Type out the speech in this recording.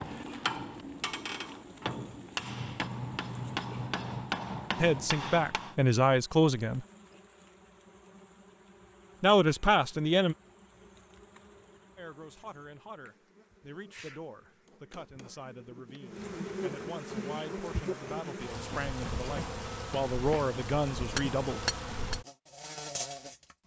Head sink back, and his eyes close again. Now it has passed, and the enemy air grows hotter and hotter. They reach the door, the cut in the side of the ravine, and at once a wide portion of the battlefield sprang into the light, while the roar of the guns was redoubled.